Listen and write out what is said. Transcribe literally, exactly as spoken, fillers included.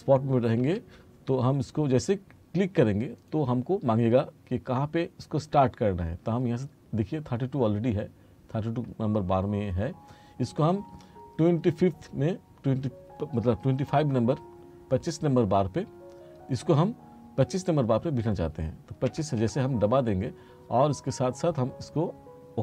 Spot में रहेंगे तो हम इसको जैसे क्लिक करेंगे तो हमको मांगेगा कि कहाँ पे इसको स्टार्ट करना है। तो हम यहाँ से देखिए थर्टी टू ऑलरेडी है, थर्टी टू नंबर बार में है। इसको हम ट्वेंटी फिफ्थ में ट्वेंटी मतलब ट्वेंटी फाइव नंबर पच्चीस नंबर बार पे इसको हम पच्चीस नंबर बार पे बिठना चाहते हैं। तो पच्चीस से जैसे हम दबा देंगे और इसके साथ साथ हम इसको